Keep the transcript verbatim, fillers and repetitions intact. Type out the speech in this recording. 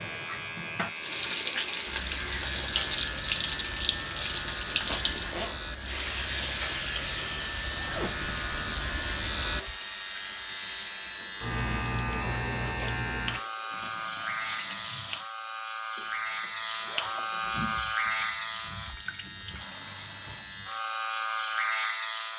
(no speech)